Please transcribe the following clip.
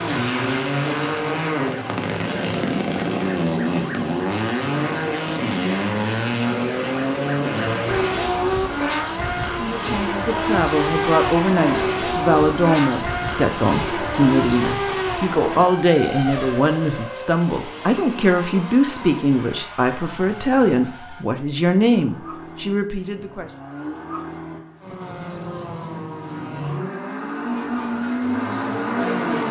Travel had brought overnight Valedolmo. Perdón, signorina. You go all day and never one little stumble. I don't care if you do speak English. I prefer Italian. What is your name? She repeated the question.